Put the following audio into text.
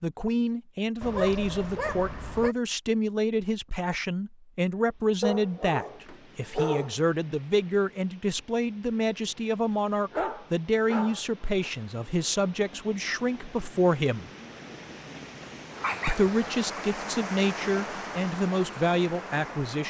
The queen and the ladies of the court further stimulated his passion, and represented that, if he exerted the vigour and displayed the majesty of a monarch, the daring usurpations of his subjects would shrink before him. The richest gifts of nature and the most valuable acquisitions